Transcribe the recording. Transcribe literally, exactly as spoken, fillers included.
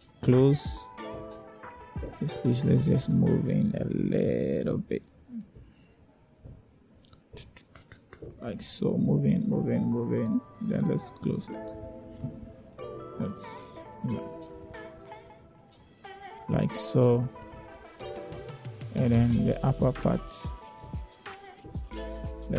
close this stitch. Let's just move in a little bit like so. Move in, move in, move in, then let's close it. That's yeah. like so, and then the upper part